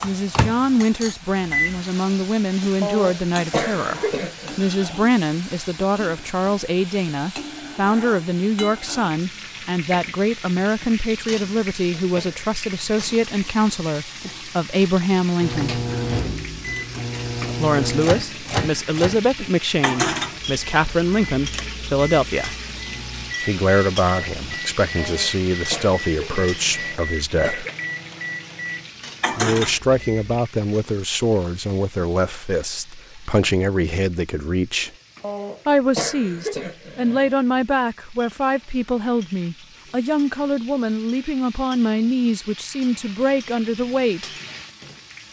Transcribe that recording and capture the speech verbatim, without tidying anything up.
Missus John Winters Brannan was among the women who endured the Night of Terror. Missus Brannan is the daughter of Charles A. Dana, founder of the New York Sun, and that great American patriot of liberty who was a trusted associate and counselor of Abraham Lincoln. Lawrence Lewis, Miss Elizabeth McShane, Miss Catherine Lincoln, Philadelphia. He glared about him, expecting to see the stealthy approach of his death. They were striking about them with their swords and with their left fists, punching every head they could reach. I was seized and laid on my back where five people held me, a young colored woman leaping upon my knees which seemed to break under the weight.